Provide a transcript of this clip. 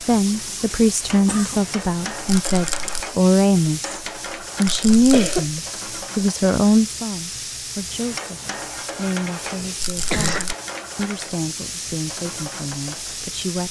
Then the priest turned himself about and said, Oremus. And she knew him. He was her own son, or Joseph, named after his dear father. Understand what was being taken from her, but she wept